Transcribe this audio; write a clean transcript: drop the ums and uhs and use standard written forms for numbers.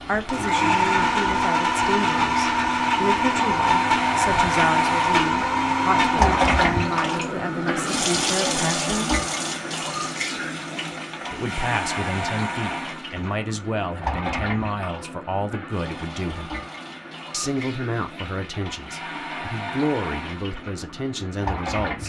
Our position may not be without its dangers. In a country life, such as ours will be, ought to be bear in mind the evanescent nature of passion. It would pass within 10 feet, and might as well have been 10 miles for all the good it would do him. Singled him out for her attentions, and he gloried in both those attentions and the results.